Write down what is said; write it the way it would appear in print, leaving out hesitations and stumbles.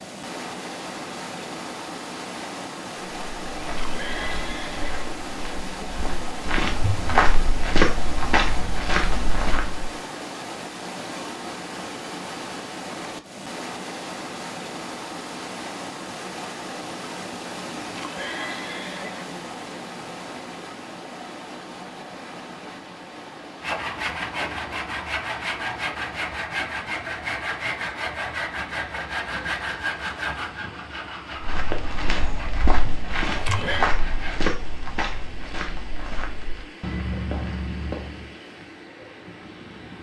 (no speech)